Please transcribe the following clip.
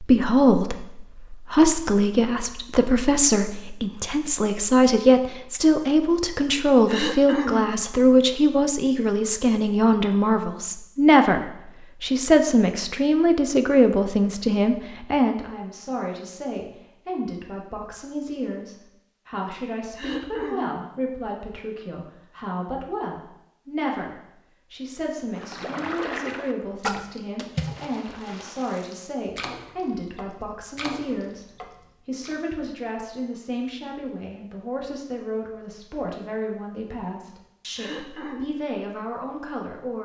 "Behold!" huskily gasped the professor, intensely excited yet still able to control the field glass through which he was eagerly scanning yonder marvels. "Never! She said some extremely disagreeable things to him, and, I am sorry to say, ended by boxing his ears." "How should I speak but well?" replied Petruchio. "How but well?" "Never! She said some extremely disagreeable things to him, and, I am sorry to say, ended by boxing his ears." His servant was dressed in the same shabby way, and the horses they rode were the sport of every one they passed. "Should be they of our own color, or